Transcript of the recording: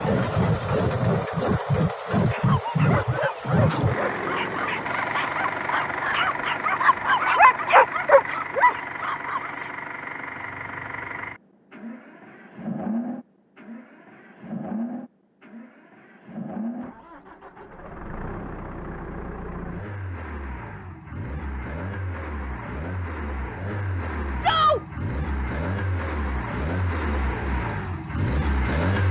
(no speech)